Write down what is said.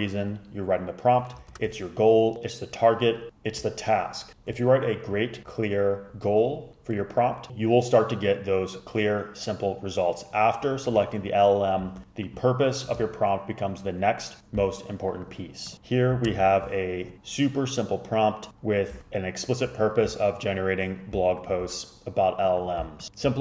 reason you're writing the prompt. It's your goal, it's the target, it's the task. If you write a great, clear goal for your prompt, you will start to get those clear, simple results. After selecting the LLM, the purpose of your prompt becomes the next most important piece. Here we have a super simple prompt with an explicit purpose of generating blog posts about LLMs. Simple